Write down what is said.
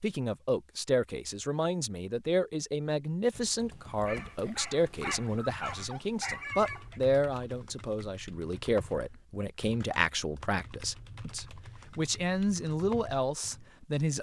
Speaking of oak staircases reminds me that there is a magnificent carved oak staircase in one of the houses in Kingston. But there, I don't suppose I should really care for it when it came to actual practice. Which ends in little else than his